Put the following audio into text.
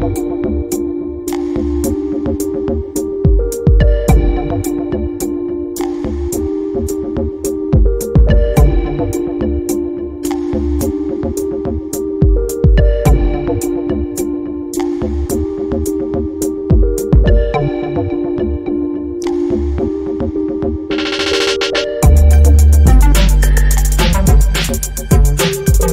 (no speech)